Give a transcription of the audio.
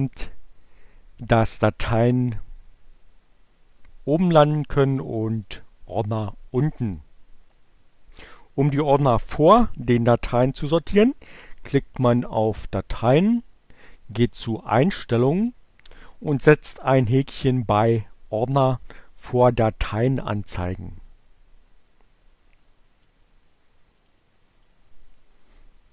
dass Dateien oben landen können und Ordner unten. Um die Ordner vor den Dateien zu sortieren, klickt man auf Dateien, geht zu Einstellungen und setzt ein Häkchen bei Ordner vor Dateien anzeigen.